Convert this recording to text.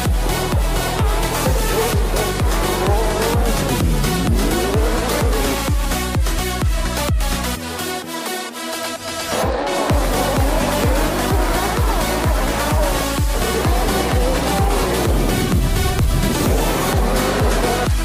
(no speech)